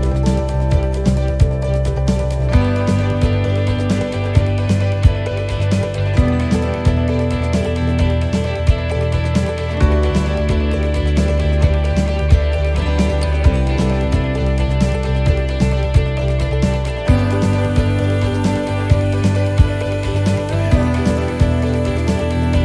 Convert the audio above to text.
(no speech)